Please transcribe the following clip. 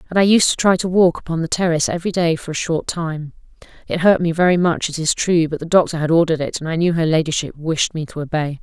and I used to try to walk upon the terrace every day for a short time. It hurt me very much, it is true, but the doctor had ordered it, and I knew her ladyship wished me to obey.